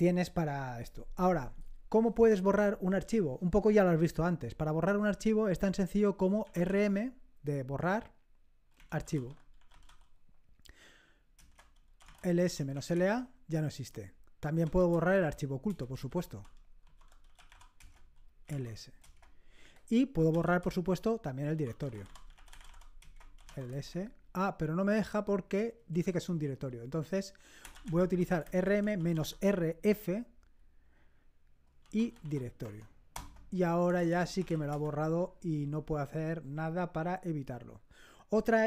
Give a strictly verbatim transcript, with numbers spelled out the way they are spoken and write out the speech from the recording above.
tienes para esto. Ahora, ¿cómo puedes borrar un archivo? Un poco ya lo has visto antes. Para borrar un archivo es tan sencillo como R M de borrar archivo. ls-L A ya no existe. También puedo borrar el archivo oculto, por supuesto. ls. Y puedo borrar, por supuesto, también el directorio. ls. Ah, pero no me deja porque dice que es un directorio. Entonces voy a utilizar rm-rf y directorio. Y ahora ya sí que me lo ha borrado y no puedo hacer nada para evitarlo. Otra